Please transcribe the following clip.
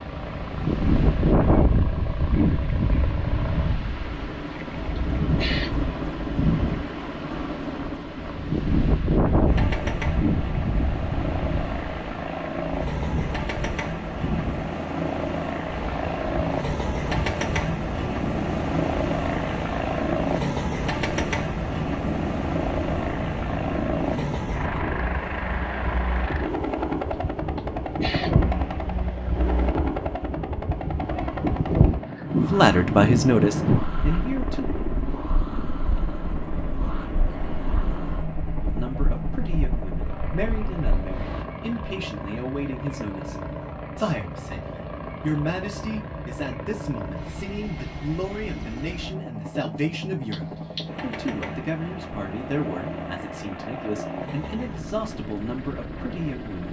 Flattered by his notice, and here to a number of pretty young women, married and unmarried, impatiently awaiting his notice. "Sire," said he, "your Majesty is at this moment singing the glory of the nation and the salvation of Europe." For two of the governor's party there were, as it seemed to Nicholas, an inexhaustible number of pretty young women.